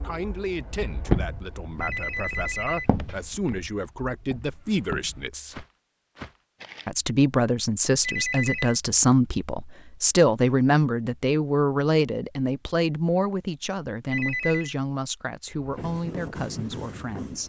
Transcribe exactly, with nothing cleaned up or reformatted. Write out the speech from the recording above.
Kindly attend to that little matter, Professor, as soon as you have corrected the feverishness. That's to be brothers and sisters, as it does to some people. Still, they remembered that they were related, and they played more with each other than with those young muskrats who were only their cousins or friends.